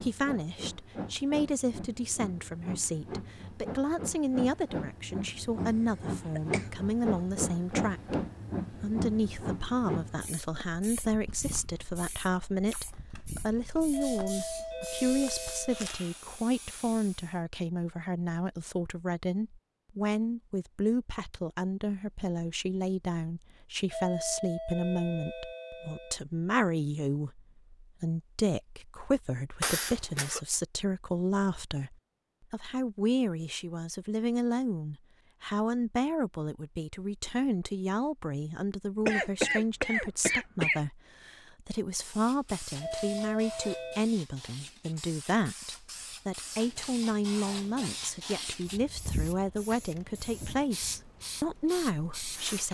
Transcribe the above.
He vanished. She made as if to descend from her seat, but glancing in the other direction she saw another form coming along the same track. Underneath the palm of that little hand there existed for that half-minute a little yawn. A curious passivity quite foreign to her came over her now at the thought of Reddin. When, with Blue Petal under her pillow, she lay down, she fell asleep in a moment. "Want to marry you?" And Dick quivered with the bitterness of satirical laughter, of how weary she was of living alone, how unbearable it would be to return to Yalbury under the rule of her strange-tempered stepmother, that it was far better to be married to anybody than do that 8 or 9 long months had yet to be lived through ere the wedding could take place. "Not now," she said.